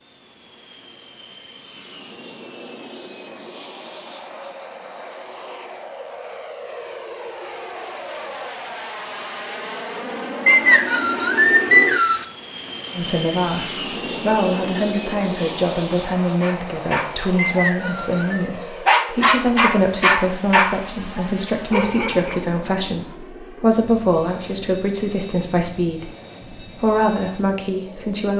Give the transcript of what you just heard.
Insellevar. Val had 100 times her job and D'Artagnan named together as the twins' wrongs and needs, each of them given up to his personal reflections and constructing his future after his own fashion, was above all anxious to abridge the distance by speed. Or rather, Marquis, since you are